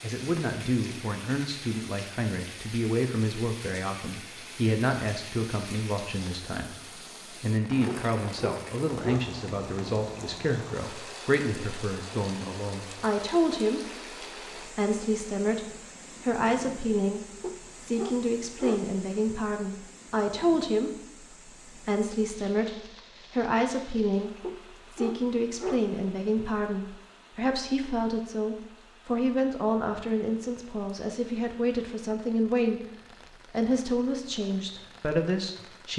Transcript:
as it would not do for an earnest student like Heinrich to be away from his work very often. He had not asked to accompany Lottchen this time, and indeed Karl himself, a little anxious about the result of the scarecrow, greatly preferred going alone. I told him, Annesley stammered, her eyes appealing, seeking to explain and begging pardon. I told him, Annesley stammered, her eyes appealing, seeking to explain and begging pardon. Perhaps he felt it so, for he went on after an instant's pause, as if he had waited for something in vain, and his tone was changed. But of this,